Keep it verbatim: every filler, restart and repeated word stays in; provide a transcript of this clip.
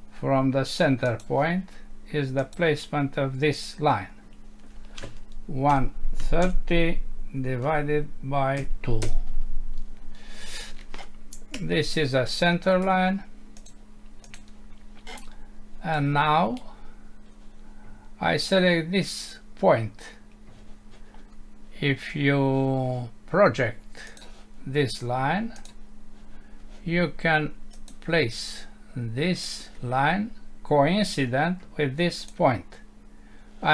from the center point is the placement of this line. one thirty divided by two. This is a center line, and now I select this point. If you project this line, you can place this line coincident with this point.